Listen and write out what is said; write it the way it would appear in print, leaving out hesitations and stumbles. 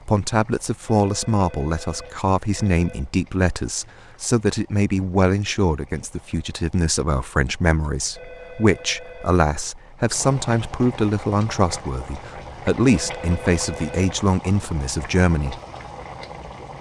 Upon tablets of flawless marble let us carve his name in deep letters, so that it may be well insured against the fugitiveness of our French memories, which, alas, have sometimes proved a little untrustworthy, at least in face of the age-long infamies of Germany.